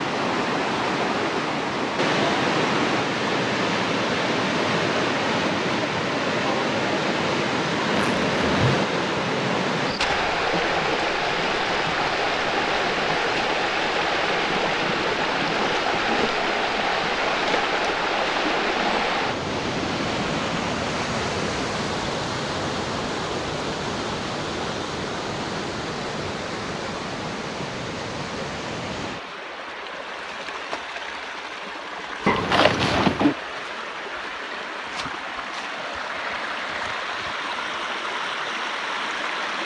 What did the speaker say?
(no speech)